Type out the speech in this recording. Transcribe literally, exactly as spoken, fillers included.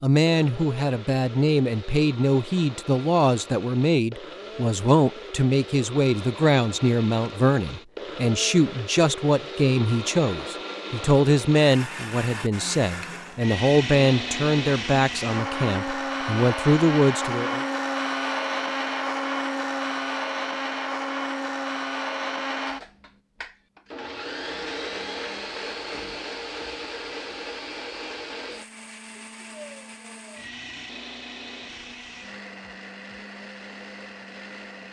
A man who had a bad name and paid no heed to the laws that were made was wont to make his way to the grounds near Mount Vernon and shoot just what game he chose. He told his men what had been said, and the whole band turned their backs on the camp and went through the woods to where